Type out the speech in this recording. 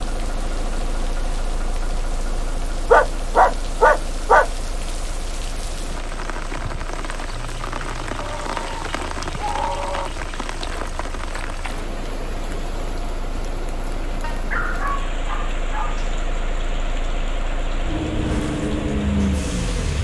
(no speech)